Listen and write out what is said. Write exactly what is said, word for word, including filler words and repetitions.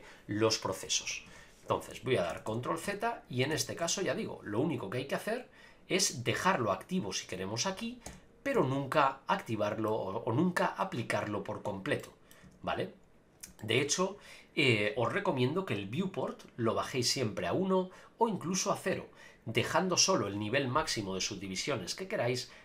los procesos. Entonces voy a dar control Z y en este caso ya digo, lo único que hay que hacer es dejarlo activo si queremos aquí, pero nunca activarlo o, o nunca aplicarlo por completo, ¿vale? De hecho, eh, os recomiendo que el viewport lo bajéis siempre a uno o incluso a cero, dejando solo el nivel máximo de subdivisiones que queráis